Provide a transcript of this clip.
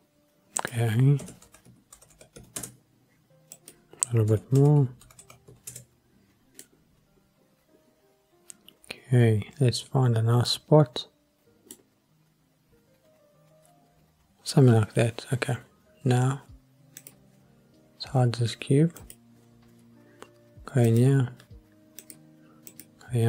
Okay. A little bit more. Okay, let's find a nice spot. Something like that. Okay. Now let's hide this cube. Go in here. Go here.